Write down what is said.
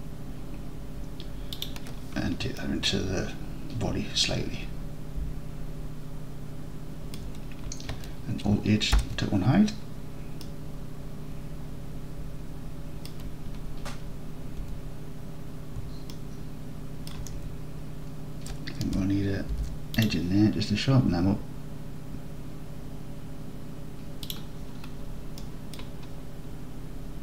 and dip that into the body slightly. And Alt-H to unhide. I think we'll need an edge in there just to sharpen them up.